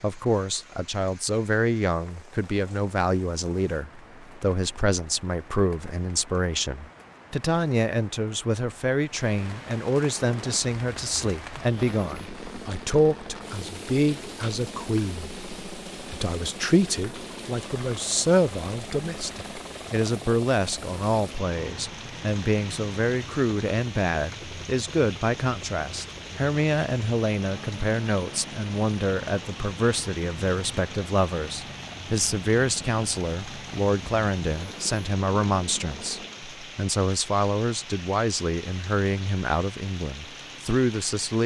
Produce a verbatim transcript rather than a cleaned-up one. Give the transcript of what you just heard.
Of course, a child so very young could be of no value as a leader, though his presence might prove an inspiration. Titania enters with her fairy train and orders them to sing her to sleep and be gone. I talked as big as a queen, but I was treated like the most servile domestic. It is a burlesque on all plays, and being so very crude and bad, is good by contrast. Hermia and Helena compare notes and wonder at the perversity of their respective lovers. His severest counselor, Lord Clarendon, sent him a remonstrance, and so his followers did wisely in hurrying him out of England, through the Sicilian